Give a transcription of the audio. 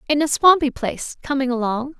In a swampy place, coming along,